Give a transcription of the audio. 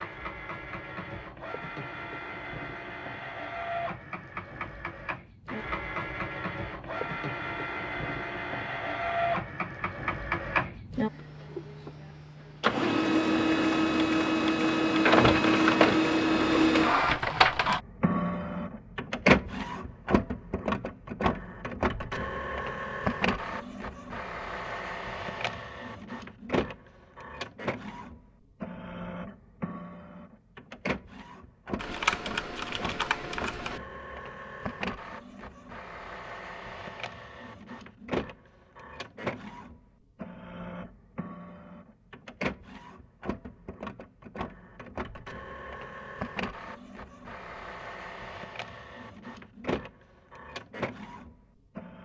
(no speech)